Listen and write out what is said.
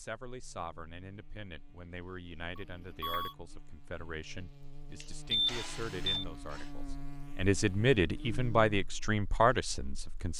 severally sovereign and independent when they were united under the Articles of Confederation is distinctly asserted in those articles, and is admitted even by the extreme partisans of